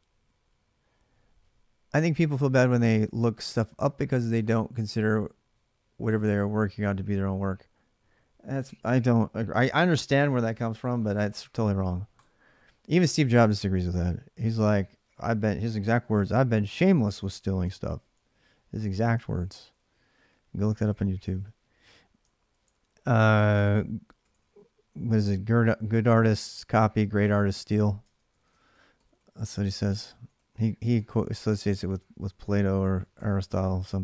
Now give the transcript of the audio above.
I think people feel bad when they look stuff up because they don't consider whatever they're working on to be their own work. I understand where that comes from, but that's totally wrong. Even Steve Jobs disagrees with that. He's like, his exact words, I've been shameless with stealing stuff. His exact words. Go look that up on YouTube. What is it? Good artists copy, great artists steal. That's what he says. He associates it with Plato or Aristotle, something.